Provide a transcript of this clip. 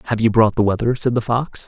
"Have you brought the weather?" said the fox.